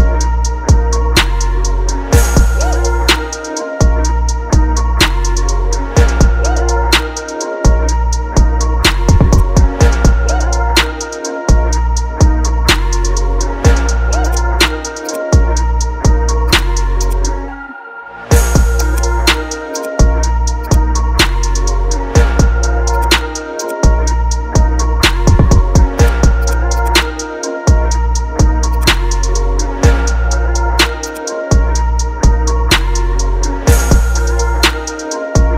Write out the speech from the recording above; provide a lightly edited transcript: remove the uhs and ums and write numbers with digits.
(no speech)